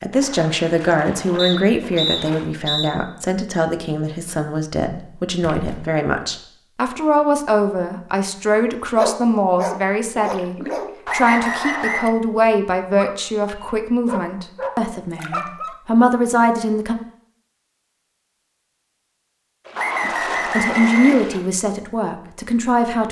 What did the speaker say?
At this juncture, the guards, who were in great fear that they would be found out, sent to tell the king that his son was dead, which annoyed him very much. After all was over, I strode across the moors very sadly, trying to keep the cold away by virtue of quick movement. Birth of Mary. Her mother resided in the country, and her ingenuity was set at work to contrive how to